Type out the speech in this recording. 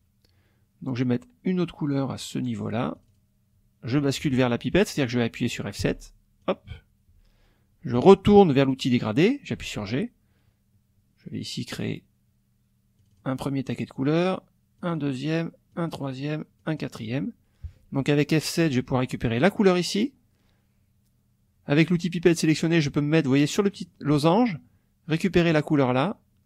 Donc je vais mettre une autre couleur à ce niveau-là. Je bascule vers la pipette, c'est-à-dire que je vais appuyer sur F7. Hop. Je retourne vers l'outil dégradé, j'appuie sur G. Je vais ici créer un premier taquet de couleurs, un deuxième, un troisième, un quatrième. Donc avec F7, je vais pouvoir récupérer la couleur ici. Avec l'outil pipette sélectionné, je peux me mettre, vous voyez, sur le petit losange, récupérer la couleur là,